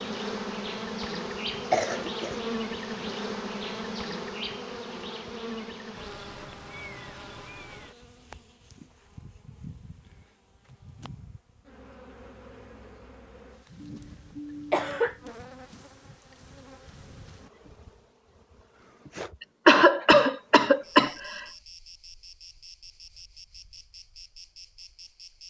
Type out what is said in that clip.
(no speech)